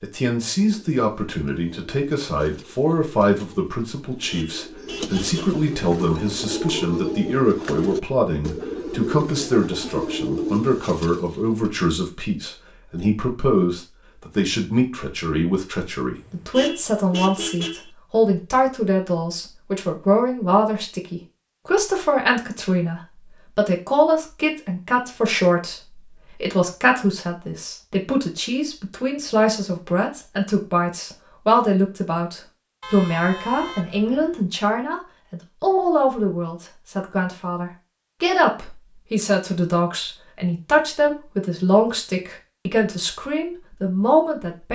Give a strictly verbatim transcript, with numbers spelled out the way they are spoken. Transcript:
Étienne seized the opportunity to take aside four or five of the principal chiefs and secretly tell them his suspicion that the Iroquois were plotting to compass their destruction under cover of overtures of peace, and he proposed that they should meet treachery with treachery. The twins sat on one seat, holding tight to their dolls, which were growing rather sticky. Christopher and Katrina, but they call us Kit and Kat for short. It was Kat who said this. They put the cheese between slices of bread and took bites, while they looked about. To America and England and China and all over the world, said Grandfather. Get up, he said to the dogs, and he touched them with his long stick. Began to scream the moment that